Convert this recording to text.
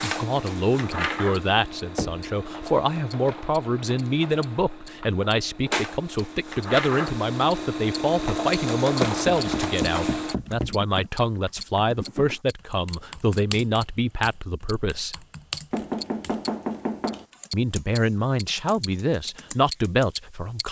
God alone can cure that, said Sancho, for I have more proverbs in me than a book, and when I speak they come so thick together into my mouth that they fall to fighting among themselves to get out. That's why my tongue lets fly the first that come, though they may not be pat to the purpose. Mean to bear in mind shall be this, not to belch, for I'm